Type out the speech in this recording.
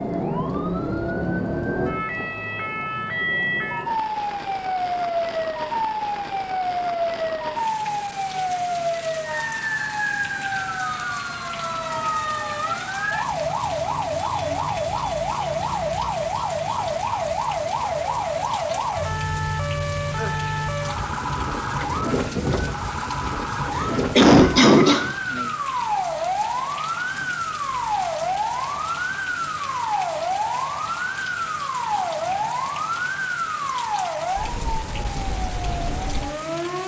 (no speech)